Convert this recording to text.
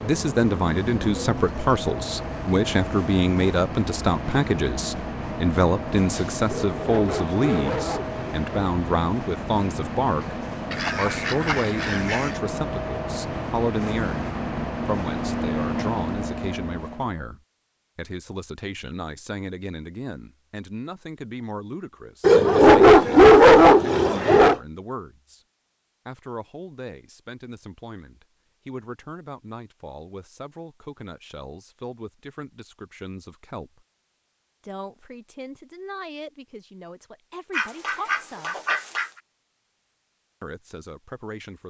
This is then divided into separate parcels, which, after being made up into stout packages, enveloped in successive folds of leaves, and bound round with thongs of bark, are stored away in large receptacles hollowed in the earth, from whence they are drawn as occasion may require. At his solicitation I sang it again and again, and nothing could be more ludicrous than in the words. After a whole day spent in this employment, he would return about nightfall with several cocoanut shells filled with different descriptions of kelp. Don't pretend to deny it, because you know it's what everybody talks of. Carrots as a preparation for